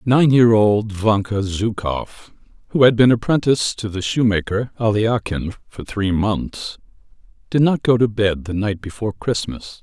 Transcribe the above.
9-year-old Vanka Zhukov, who had been apprenticed to the shoemaker Alyakhin for 3 months, did not go to bed the night before Christmas.